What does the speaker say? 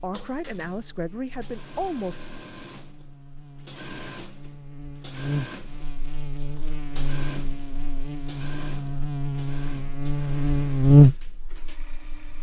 Arkwright and Alice Gregory had been almost...